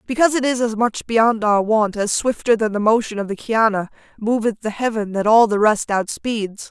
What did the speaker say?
Because it is as much beyond our want as swifter than the motion of the Kiana moveth the heaven that all the rest outspeeds.